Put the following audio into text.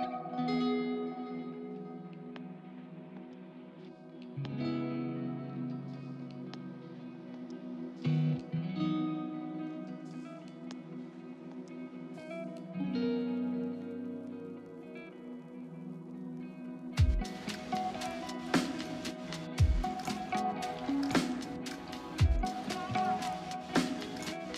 (no speech)